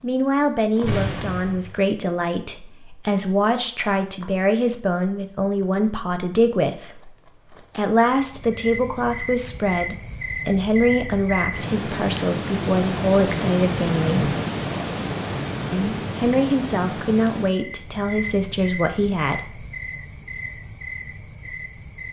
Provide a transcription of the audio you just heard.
Meanwhile, Benny looked on with great delight, as Watch tried to bury his bone with only one paw to dig with. At last the tablecloth was spread, and Henry unwrapped his parcels before the whole excited family. Henry himself could not wait to tell his sisters what he had.